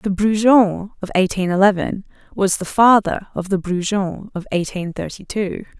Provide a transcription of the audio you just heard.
The Brujon of 1811 was the father of the Brujon of 1832.